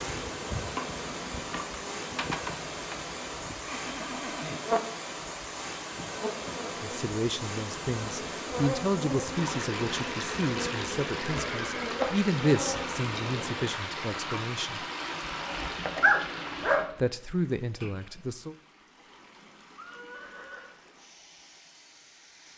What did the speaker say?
Consideration of those things, the intelligible species of which it proceeds from the separate principles, even this seems an insufficient explanation. That through the intellect, the soul